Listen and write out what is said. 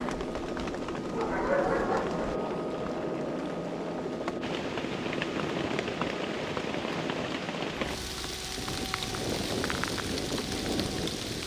(no speech)